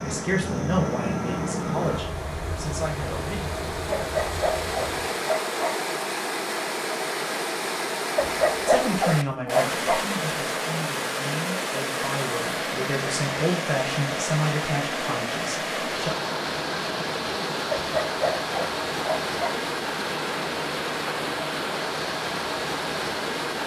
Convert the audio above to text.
I scarcely know why I made this college, since I have a ring. It's like I'm turning on my phone. Where there were some old-fashioned, semi-detached cottages.